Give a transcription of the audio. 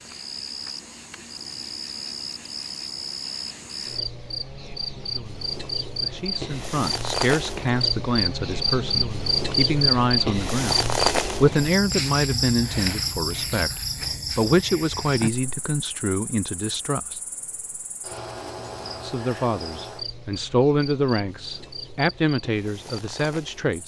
The chiefs in front scarce cast a glance at his person, keeping their eyes on the ground, with an air that might have been intended for respect, but which it was quite easy to construe into distrust of their fathers, and stole into the ranks, apt imitators of the savage traits